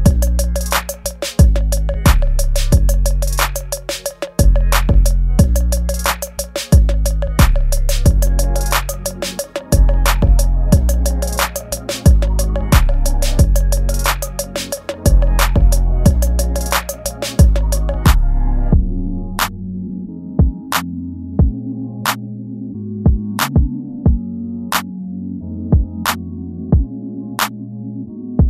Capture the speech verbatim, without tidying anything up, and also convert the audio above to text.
(no speech)